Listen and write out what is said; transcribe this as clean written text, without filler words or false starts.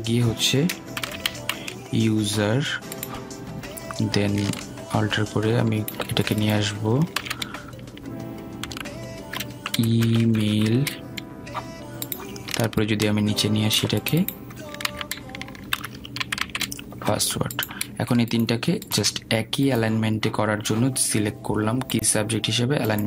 গিয়ে হচ্ছে ইউজার, দেন অল্টার করে আমি এটাকে নিয়ে আসব ইমেল, তারপরে যদি আমি নিচে নিয়ে আসি এটাকে পাসওয়ার্ড। এখন এই তিনটাকে জাস্ট একই অ্যালাইনমেন্টে করার জন্য সিলেক্ট করলাম কি সাবজেক্ট হিসেবে অ্যালাইন